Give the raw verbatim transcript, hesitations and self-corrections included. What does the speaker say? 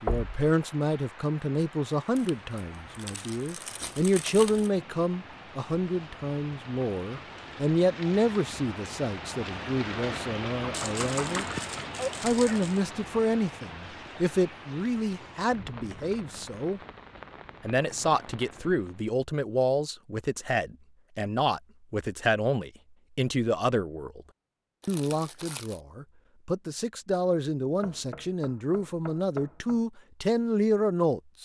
Your parents might have come to Naples a hundred times, my dears, and your children may come a hundred times more, and yet never see the sights that have greeted us on our arrival. I wouldn't have missed it for anything, if it really had to behave so. And then it sought to get through the ultimate walls with its head, and not with its head only, into the other world. Locked a drawer, put the six dollars into one section, and drew from another two ten-lira notes.